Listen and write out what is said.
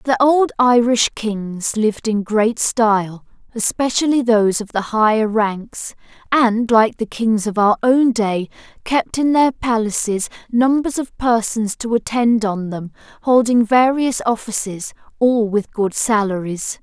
The old Irish kings lived in great style, especially those of the higher ranks, and, like the kings of our own day, kept in their palaces numbers of persons to attend on them, holding various offices, all with good salaries.